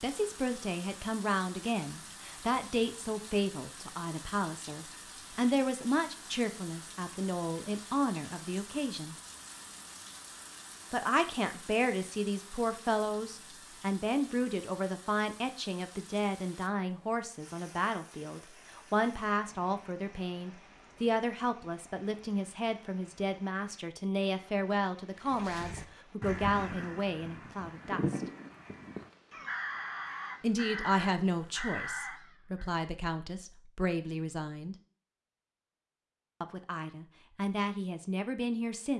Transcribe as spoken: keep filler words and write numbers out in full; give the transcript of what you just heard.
Bessie's birthday had come round again, that date so fatal to Ida Palliser, and there was much cheerfulness at the Knoll in honour of the occasion. "But I can't bear to see these poor fellows," and Ben brooded over the fine etching of the dead and dying horses on a battlefield, one past all further pain, the other helpless but lifting his head from his dead master to neigh a farewell to the comrades who go galloping away in a cloud of dust. "Indeed, I have no choice," replied the Countess, bravely resigned. "With Ida, and that he has never been here since